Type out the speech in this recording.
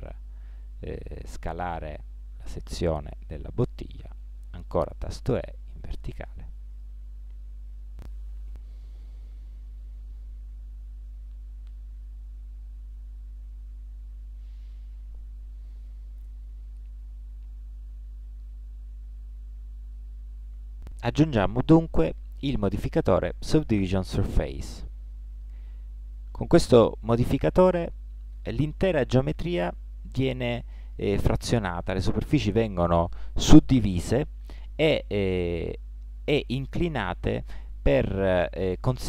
scalare la sezione della bottiglia, ancora tasto E in verticale. Aggiungiamo dunque il modificatore Subdivision Surface. Con questo modificatore l'intera geometria viene frazionata, le superfici vengono suddivise e inclinate per consentire